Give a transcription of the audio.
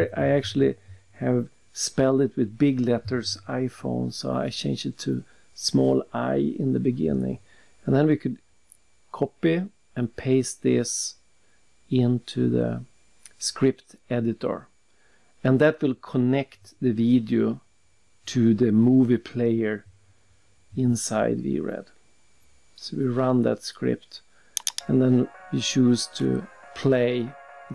I actually have spelled it with big letters iPhone, so I changed it to small I in the beginning. And then we could copy and paste this into the script editor, and that will connect the video to the movie player inside VRED. So we run that script, and then you choose to play